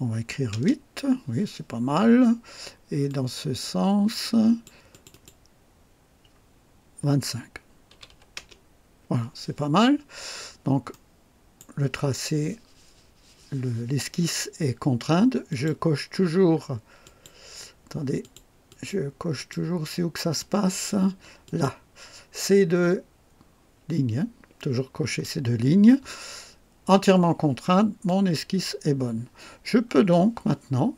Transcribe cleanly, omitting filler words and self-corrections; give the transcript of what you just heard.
On va écrire 8, oui, c'est pas mal. Et dans ce sens, 25. Voilà, c'est pas mal. Donc, le tracé, l'esquisse est contrainte. Je coche toujours... Attendez, je coche toujours, c'est où que ça se passe? Là. Ces deux lignes, toujours cocher ces deux lignes. Entièrement contrainte, mon esquisse est bonne. Je peux donc maintenant